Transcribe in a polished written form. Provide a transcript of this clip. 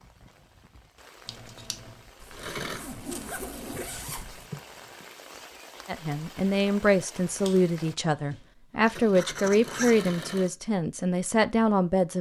At him, and they embraced and saluted each other. After which Gharib carried him to his tents, and they sat down on beds